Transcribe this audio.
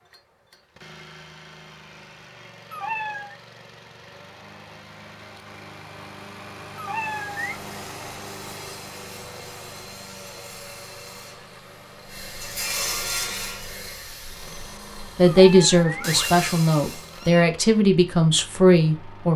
that they deserve a special note. Their activity becomes free or